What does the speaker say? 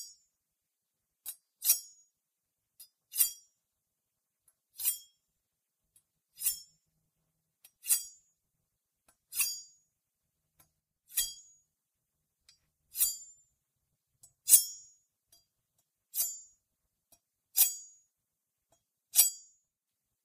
(no speech)